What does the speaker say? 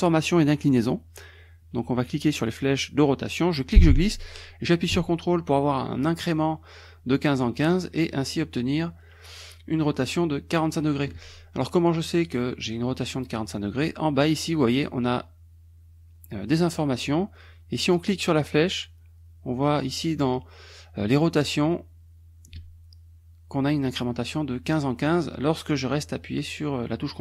transformation et d'inclinaison. Donc on va cliquer sur les flèches de rotation, je clique, je glisse, j'appuie sur CTRL pour avoir un incrément de 15 en 15 et ainsi obtenir une rotation de 45 degrés. Alors comment je sais que j'ai une rotation de 45 degrés? En bas ici, vous voyez, on a des informations, et si on clique sur la flèche, on voit ici dans les rotations qu'on a une incrémentation de 15 en 15 lorsque je reste appuyé sur la touche